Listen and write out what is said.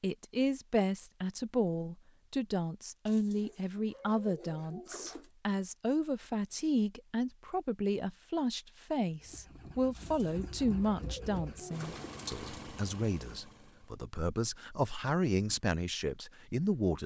It is best at a ball to dance only every other dance, as over fatigue and probably a flushed face will follow too much dancing. As raiders, for the purpose of harrying Spanish ships in the waters